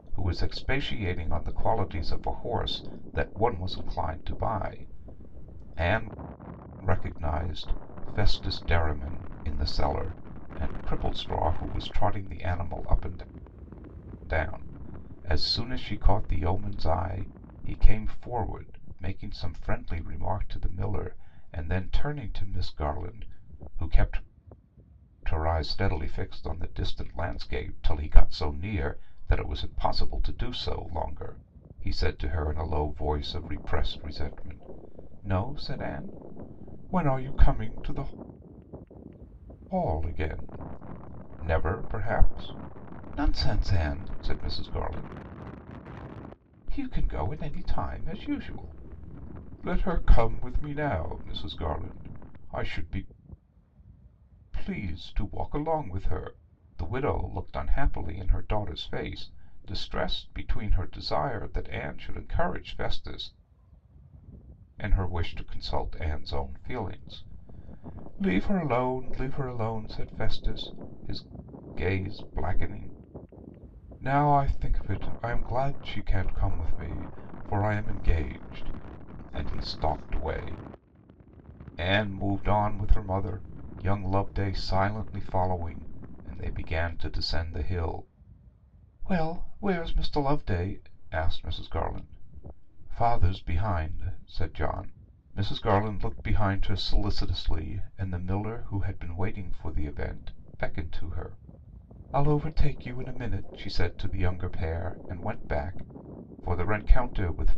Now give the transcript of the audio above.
who was expatiating on the qualities of a horse that one was inclined to buy. Anne recognized Festus Derriman in the cellar, and Cripplestraw, who was trotting the animal up and down. As soon as she caught the yeoman's eye, he came forward, making some friendly remark to the miller, and then turning to Miss Garland, who kept her eyes steadily fixed on the distant landscape till he got so near that it was impossible to do so longer, he said to her in a low voice of repressed resentment. "No," said Anne. "When are you coming to the Hall again?" "Never, perhaps." "Nonsense, Anne," said Mrs. Garland. "You can go at any time, as usual." "Let her come with me now, Mrs. Garland. I should be pleased to walk along with her." The widow looked unhappily in her daughter's face, distressed between her desire that Anne should encourage Festus and her wish to consult Anne's own feelings. "Leave her alone, leave her alone," said Festus, his gaze blackening. "Now I think of it, I am glad she can't come with me, for I am engaged." And he stalked away. Anne moved on with her mother, young Loveday silently following, and they began to descend the hill. "Well, where's Mr. Loveday?" asked Mrs. Garland. "Father's behind," said John. Mrs. Garland looked behind her solicitously, and the miller, who had been waiting for the event, beckoned to her. "I'll overtake you in a minute," she said to the younger pair, and went back, for the rencounter with